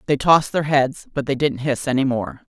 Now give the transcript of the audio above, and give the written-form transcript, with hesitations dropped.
They tossed their heads, but they didn't hiss anymore.